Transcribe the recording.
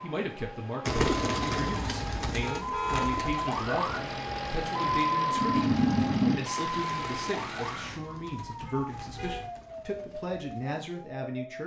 He might have kept the mark of those for use, and, on the occasion of the robbery, penciled a dated inscription on it, and slipped it into the safe as a sure means of diverting suspicion. Took the pledge at Nazareth Avenue Church